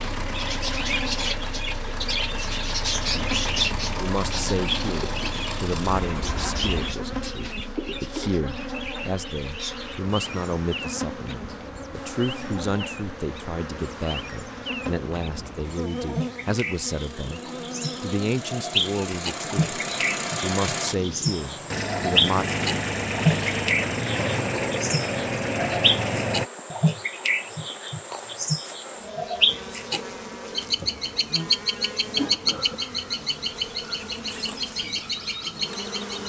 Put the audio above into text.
We must say here, to the modern spiritist, that here, as there, we must not omit the supplement. The truth whose untruth they tried to get back of, and at last they really do, as it was said above. To the ancients the world was a tree. We must say here, to the modern